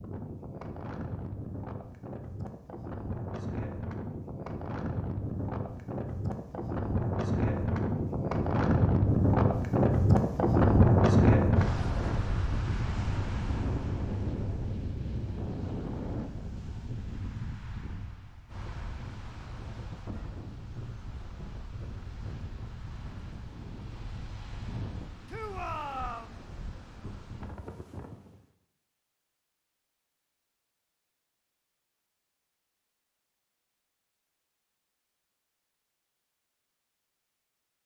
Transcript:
(no speech)